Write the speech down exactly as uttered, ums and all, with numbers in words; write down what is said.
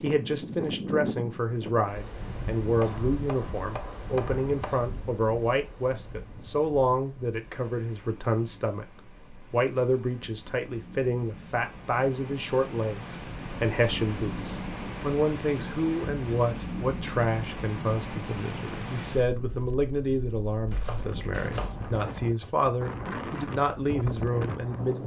He had just finished dressing for his ride, and wore a blue uniform, opening in front over a white waistcoat, so long that it covered his rotund stomach, white leather breeches tightly fitting the fat thighs of his short legs, and Hessian boots. When one thinks who and what, what trash can cause people misery, he said with a malignity that alarmed Princess Mary. Not see his father, he did not leave his room, and admitted